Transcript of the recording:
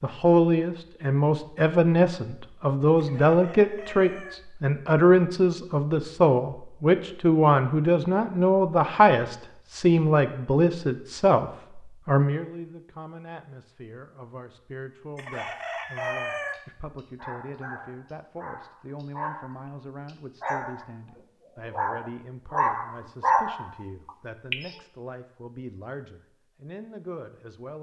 the holiest and most evanescent of those delicate traits and utterances of the soul, which to one who does not know the highest seem like bliss itself, are merely the common atmosphere of our spiritual breath and life. If public utility had interfered, that forest, the only one for miles around, would still be standing. I have already imparted my suspicion to you that the next life will be larger, and in the good as well